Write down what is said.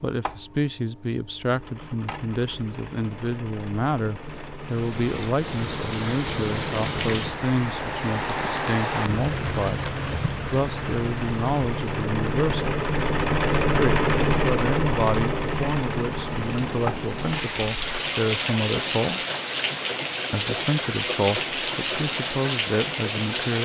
But if the species be abstracted from the conditions of individual matter, there will be a likeness of nature about those things which make it distinct and multiplied. Thus there will be knowledge of the universal. 3. Whether in the body, the form of which is an intellectual principle, there is some other soul, as the sensitive soul, which presupposes it as a material